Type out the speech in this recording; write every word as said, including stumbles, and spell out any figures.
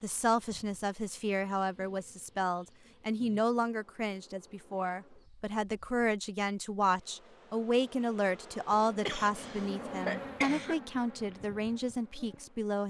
The selfishness of his fear, however, was dispelled, and he no longer cringed as before, but had the courage again to watch, awake and alert to all that passed beneath him. Tanaqui counted the ranges and peaks below